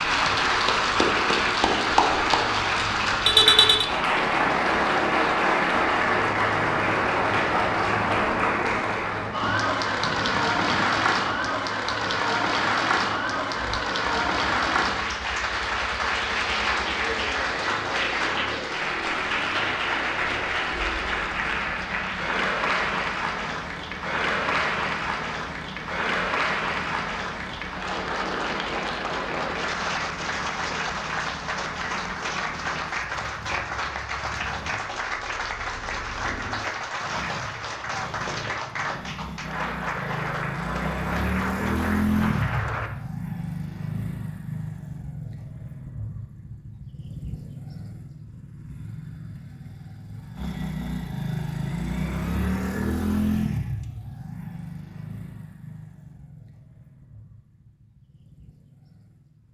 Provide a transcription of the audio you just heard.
(no speech)